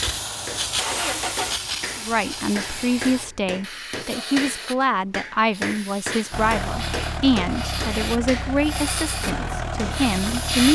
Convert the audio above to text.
right on the previous day that he was glad that Ivan was his rival, and that it was a great assistance to him to meet